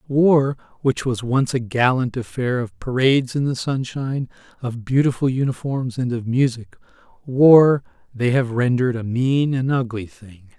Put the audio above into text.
War, which was once a gallant affair of parades in the sunshine, of beautiful uniforms, and of music, war they have rendered a mean and ugly thing.